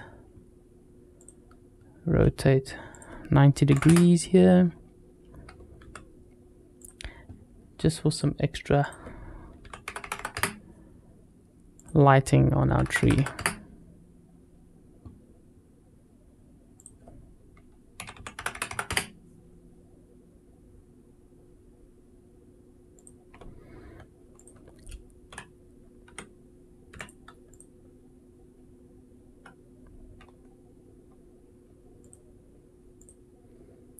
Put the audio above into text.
rotate 90 degrees here, just for some extra lighting on our tree.